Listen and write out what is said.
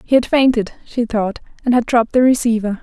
He had fainted, she thought, and had dropped the receiver.